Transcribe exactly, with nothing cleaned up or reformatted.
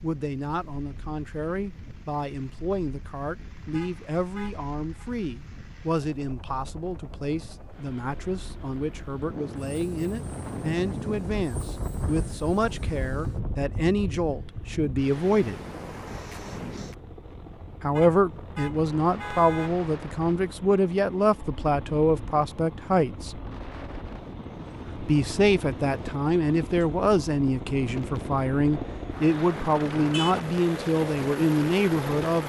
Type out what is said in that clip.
Would they not, on the contrary, by employing the cart, leave every arm free? Was it impossible to place the mattress on which Herbert was laying in it, and to advance with so much care that any jolt should be avoided? However, it was not probable that the convicts would have yet left the plateau of Prospect Heights. Be safe at that time, and if there was any occasion for firing, it would probably not be until they were in the neighborhood of